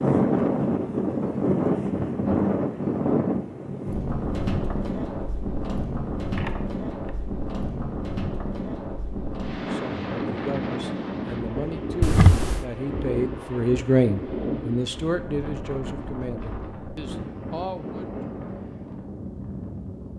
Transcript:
And the money, too, that he paid for his grain. And the steward did as Joseph commanded. It is all wood.